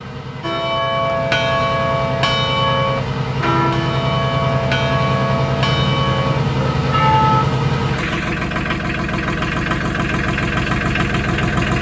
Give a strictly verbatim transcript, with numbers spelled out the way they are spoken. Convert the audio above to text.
(no speech)